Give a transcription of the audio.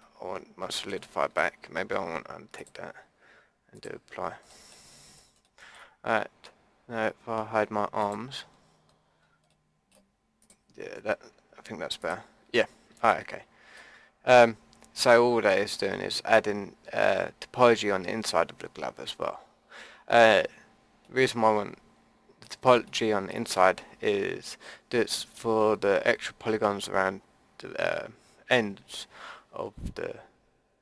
I want my solidify back. Maybe I want to untick that and do apply. Alright, now if I hide my arms, yeah, I think that's better. Yeah, alright, okay. So all that is doing is adding topology on the inside of the glove as well. The reason why I want the topology on the inside is this for the extra polygons around the ends of the